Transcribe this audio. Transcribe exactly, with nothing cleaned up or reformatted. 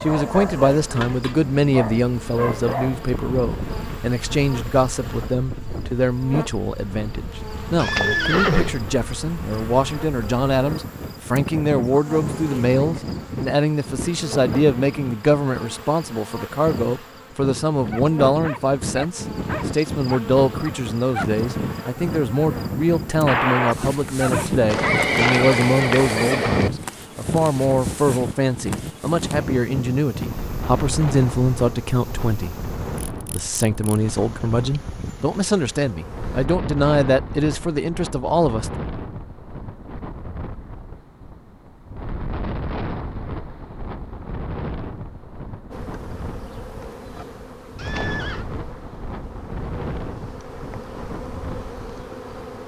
She was acquainted by this time with a good many of the young fellows of Newspaper Row, and exchanged gossip with them to their mutual advantage. Now, Cole, can you picture Jefferson, or Washington, or John Adams franking their wardrobes through the mails, and adding the facetious idea of making the government responsible for the cargo for the sum of one dollar and five cents? Statesmen were dull creatures in those days. I think there's more real talent among our public men of today than there was among those of old times. A far more fertile fancy, a much happier ingenuity. Hopperson's influence ought to count twenty. The sanctimonious old curmudgeon. Don't misunderstand me. I don't deny that it is for the interest of all of us.